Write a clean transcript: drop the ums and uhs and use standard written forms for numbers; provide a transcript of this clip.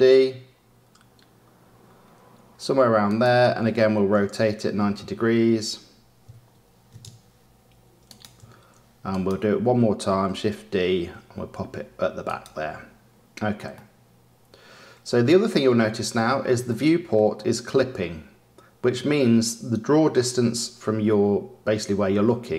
D, somewhere around there, and again we'll rotate it 90 degrees. And we'll do it one more time, Shift D, and we'll pop it at the back there. Okay. So the other thing you'll notice now is the viewport is clipping, which means the draw distance from basically where you're looking